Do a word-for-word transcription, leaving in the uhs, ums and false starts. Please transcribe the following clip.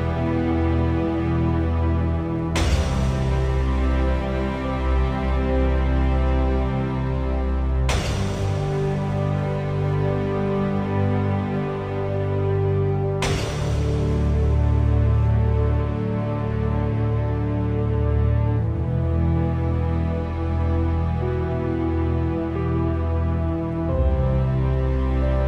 (no speech)